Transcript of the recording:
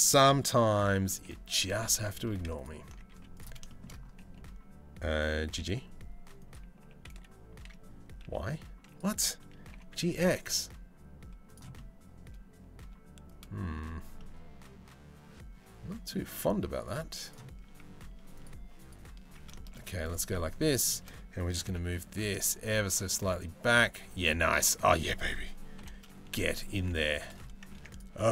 sometimes you just have to ignore me. GG. Why? What? GX. Not too fond about that. Okay, let's go like this. And we're just going to move this ever so slightly back. Yeah, nice. Oh, yeah, baby. Get in there.